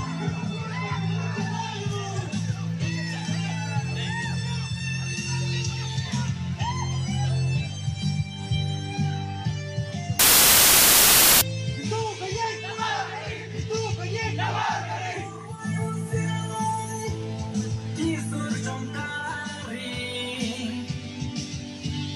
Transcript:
(no speech)